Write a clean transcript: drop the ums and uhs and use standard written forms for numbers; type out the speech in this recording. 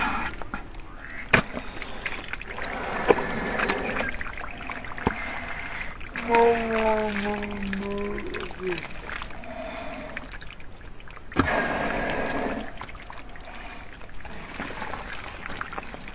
(no speech)